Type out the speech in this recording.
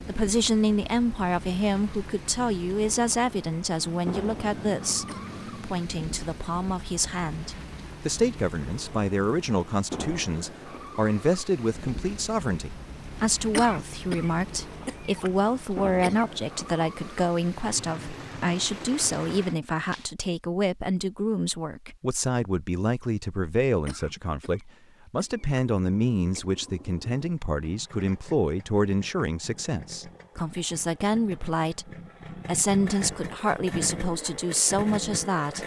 The position in the empire of him who could tell you is as evident as when you look at this, pointing to the palm of his hand. The state governments, by their original constitutions, are invested with complete sovereignty. As to wealth, he remarked, if wealth were an object that I could go in quest of, I should do so even if I had to take a whip and do groom's work. What side would be likely to prevail in such a conflict must depend on the means which the contending parties could employ toward ensuring success. Confucius again replied, a sentence could hardly be supposed to do so much as that.